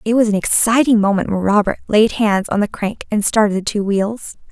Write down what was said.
It was an exciting moment when Robert laid hands on the crank and started the 2 wheels.